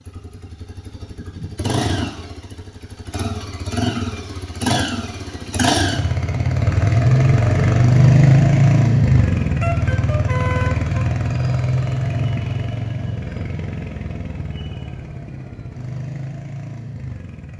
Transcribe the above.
(no speech)